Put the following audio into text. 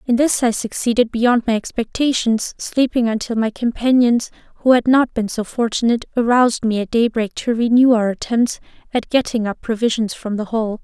In this I succeeded beyond my expectations, sleeping until my companions, who had not been so fortunate, aroused me at daybreak to renew our attempts at getting up provisions from the hall.